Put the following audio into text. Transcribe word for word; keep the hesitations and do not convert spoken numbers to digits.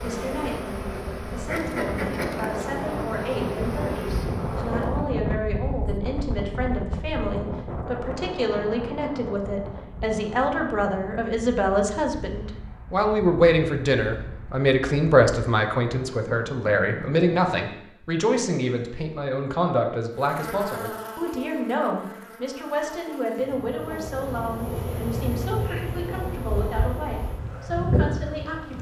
Mister Knight, the Sentinel, about seven or eight and thirty, and not only a very old and intimate friend of the family, but particularly connected with it as the elder brother of Isabella's husband. While we were waiting for dinner, I made a clean breast of my acquaintance with her to Larry, omitting nothing, rejoicing even to paint my own conduct as black as possible. Oh dear, no. Mister Weston, who had been a widower so long, and who seemed so perfectly comfortable without a wife, so constantly occupied